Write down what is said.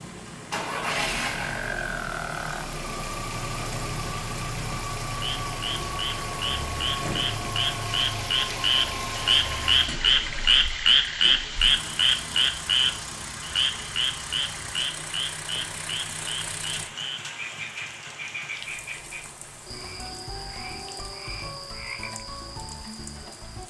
(no speech)